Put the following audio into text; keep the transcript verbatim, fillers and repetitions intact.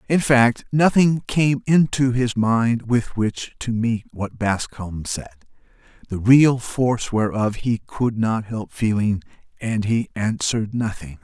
In fact, nothing came into his mind with which to meet what Bascombe said, the real force whereof he could not help feeling, and he answered nothing.